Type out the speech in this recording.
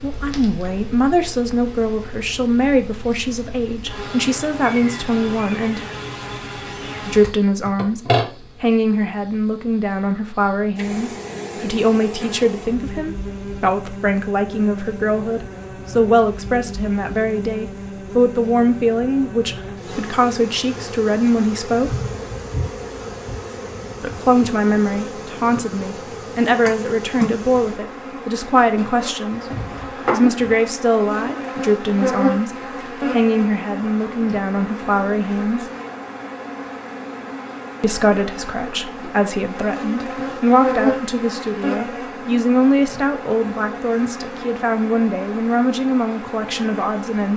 Well, anyway, Mother says no girl of hers she'll marry before she's of age, and she says that means 21, and drooped in his arms, hanging her head and looking down on her flowery hands. Could he only teach her to think of him? Not with the frank liking of her girlhood, so well expressed to him that very day, but with the warm feeling which could cause her cheeks to redden when he spoke. It clung to my memory, it haunted me, and ever as it returned it bore with it the disquieting questions. Was Mr. Graves still alive? Drooped in his arms, hanging her head and looking down on her flowery hands. He discarded his crutch, as he had threatened, and walked out into the studio, using only a stout old blackthorn stick he had found one day when rummaging among a collection of odds and ends